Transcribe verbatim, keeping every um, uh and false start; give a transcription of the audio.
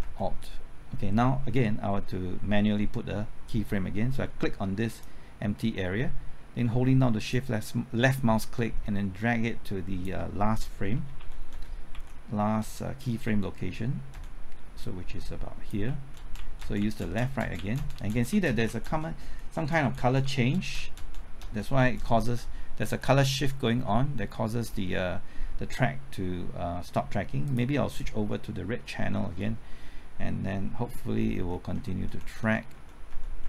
Alt. Okay, now again I want to manually put a keyframe again, so I click on this empty area, then holding down the shift left, left mouse click and then drag it to the uh, last frame, last uh, keyframe location, so which is about here. So use the left right again, and you can see that there's a common, some kind of color change. That's why it causes, there's a color shift going on that causes the uh, the track to uh, stop tracking. Maybe I'll switch over to the red channel again, and then hopefully it will continue to track